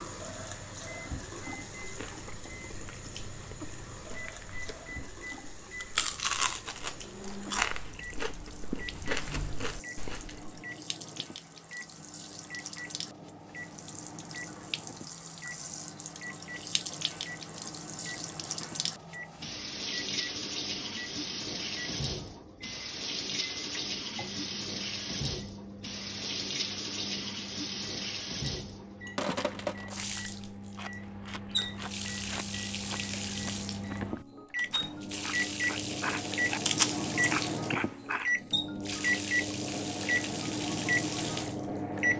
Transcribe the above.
(no speech)